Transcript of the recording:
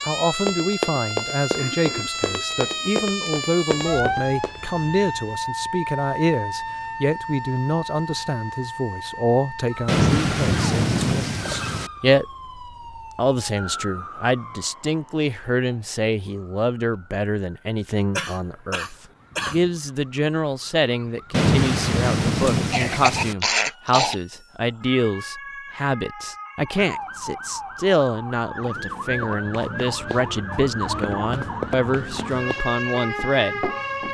How often do we find, as in Jacob's case, that even although the Lord may come near to us and speak in our ears, yet we do not understand his voice or take our true place in his presence? Yet, all the same is true. I distinctly heard him say he loved her better than anything on the earth. It gives the general setting that continues throughout the book in costume, houses, ideals, habits. I can't sit still and not lift a finger and let this wretched business go on, however strung upon one thread.